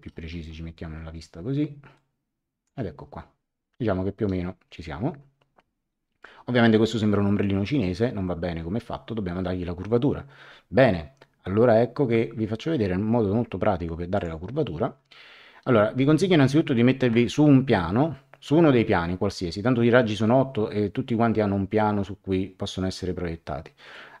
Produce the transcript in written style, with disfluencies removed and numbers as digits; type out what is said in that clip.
più precisi ci mettiamo nella vista così, ed ecco qua. Diciamo che più o meno ci siamo. Ovviamente questo sembra un ombrellino cinese, non va bene come è fatto, dobbiamo dargli la curvatura. Bene, allora ecco che vi faccio vedere un modo molto pratico per dare la curvatura. Allora, vi consiglio innanzitutto di mettervi su un piano, su uno dei piani qualsiasi, tanto i raggi sono 8 e tutti quanti hanno un piano su cui possono essere proiettati.